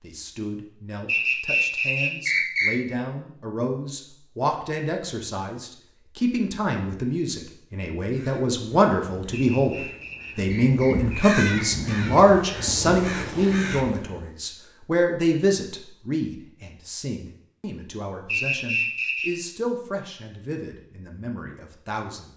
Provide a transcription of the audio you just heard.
They stood, knelt, touched hands, lay down, arose, walked and exercised, keeping time with the music in a way that was wonderful to behold. They mingle in companies in large, sunny, clean dormitories, where they visit, read, and sing. Came into our possession is still fresh and vivid in the memory of thousands.